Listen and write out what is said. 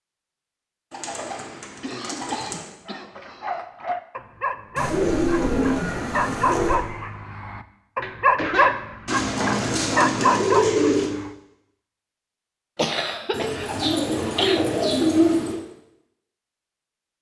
(no speech)